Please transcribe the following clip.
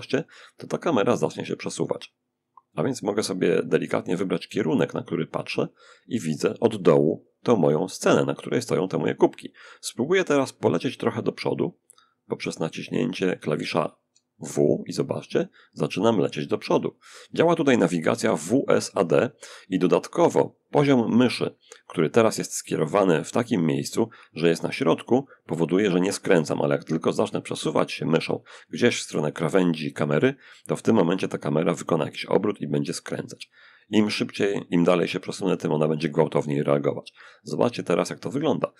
to ta kamera zacznie się przesuwać. A więc mogę sobie delikatnie wybrać kierunek, na który patrzę i widzę od dołu tą moją scenę, na której stoją te moje kubki. Spróbuję teraz polecieć trochę do przodu poprzez naciśnięcie klawisza W i zobaczcie, zaczynam lecieć do przodu. Działa tutaj nawigacja WSAD i dodatkowo poziom myszy, który teraz jest skierowany w takim miejscu, że jest na środku, powoduje, że nie skręcam, ale jak tylko zacznę przesuwać się myszą gdzieś w stronę krawędzi kamery, to w tym momencie ta kamera wykona jakiś obrót i będzie skręcać. Im szybciej, im dalej się przesunę, tym ona będzie gwałtowniej reagować. Zobaczcie teraz, jak to wygląda.